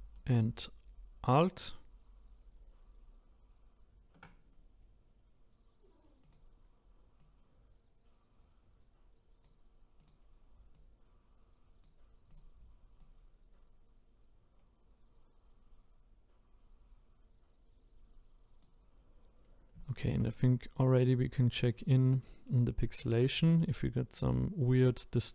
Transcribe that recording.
and Alt. Okay, and I think already we can check in the pixelation if we get some weird